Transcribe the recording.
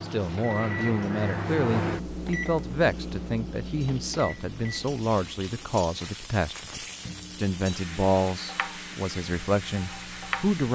Still more, on viewing the matter clearly, he felt vexed to think that he himself had been so largely the cause of the catastrophe. Who invented balls? Was his reflection. Who